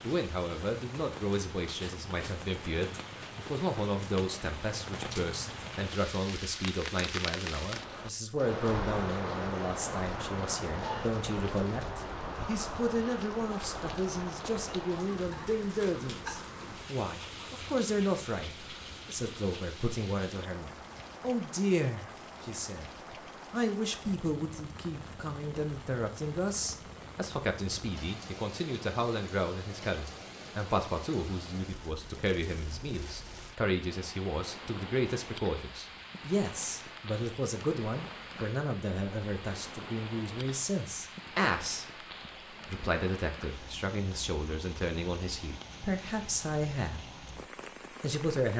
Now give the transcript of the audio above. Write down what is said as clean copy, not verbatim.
The wind, however, did not grow as boisterous as might have appeared. It was not one of those tempests which burst and rush on with a speed of 90 miles an hour. This is where it broke down anyway the last time she was here. Don't you recollect? He's putting every one of Speckles and he's just beginning of Dame Durden's. Why, of course they're not right, said Clover, putting one into her mouth. Oh dear, she said. I wish people wouldn't keep coming and interrupting us. As for Captain Speedy, he continued to howl and growl in his carriage, and Passepartout, whose duty it was to carry him his meals, courageous as he was, took the greatest precautions. Yes, but it was a good one, for none of them have ever touched the green gooseberries since. Ass! replied the detective, shrugging his shoulders and turning on his heel. Perhaps I have. And she put her